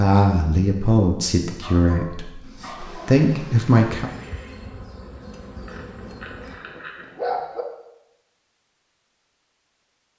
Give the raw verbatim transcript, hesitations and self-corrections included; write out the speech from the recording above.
Ah, Leopold, said the curate. Think if my cu-